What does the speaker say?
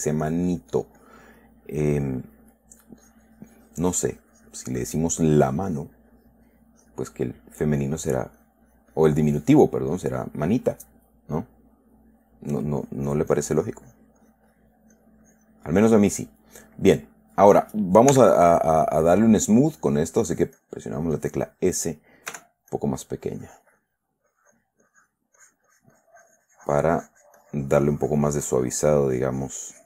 manito, no sé, si le decimos la mano, pues que el femenino será, o el diminutivo, perdón, será manita, ¿no? ¿No le parece lógico? Al menos a mí sí. Bien, ahora vamos a darle un smooth con esto, así que presionamos la tecla S un poco más pequeña para darle un poco más de suavizado, digamos,